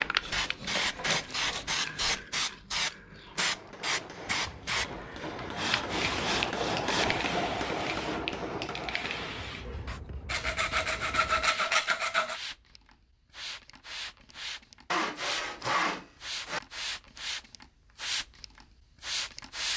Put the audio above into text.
(no speech)